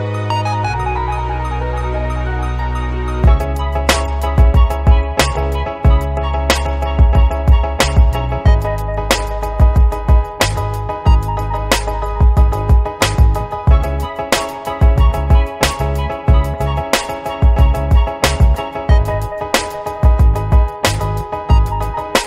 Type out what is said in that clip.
(no speech)